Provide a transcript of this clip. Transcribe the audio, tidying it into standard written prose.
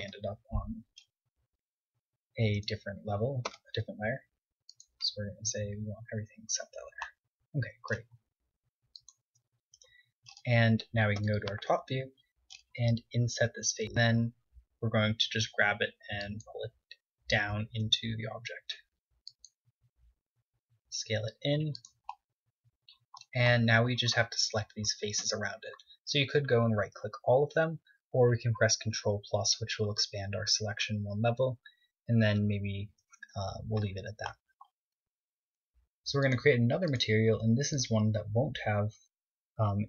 ended up on a different level, a different layer. So we're going to say we want everything except that layer. Okay, great. And now we can go to our top view and inset this face. Then we're going to just grab it and pull it down into the object. Scale it in. And now we just have to select these faces around it. So you could go and right click all of them, or we can press Ctrl+, which will expand our selection one level, and then maybe we'll leave it at that. So we're going to create another material, and this is one that won't have